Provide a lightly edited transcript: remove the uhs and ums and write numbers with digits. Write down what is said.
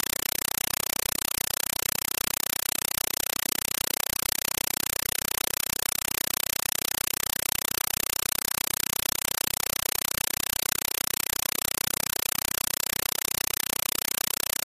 (no speech)